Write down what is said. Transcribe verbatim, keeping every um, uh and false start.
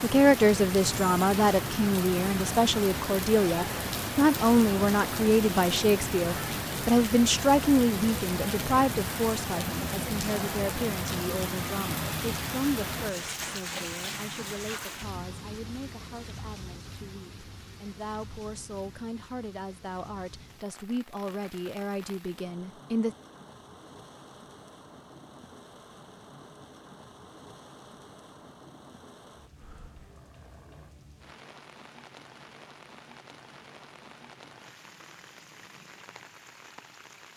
The characters of this drama, that of King Lear and especially of Cordelia, not only were not created by Shakespeare, but have been strikingly weakened and deprived of force by him as compared with their appearance in the older drama. If from the first, says Lear, I should relate the cause, I would make a heart of adamant to weep. And thou, poor soul, kind-hearted as thou art, dost weep already ere I do begin. In the